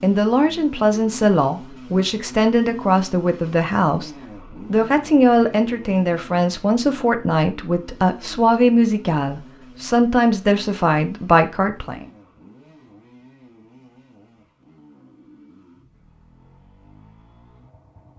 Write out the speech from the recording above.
In the large and pleasant salon, which extended across the width of the house, the Ratignolles entertained their friends once a fortnight with a soirée musicale, sometimes diversified by card-playing.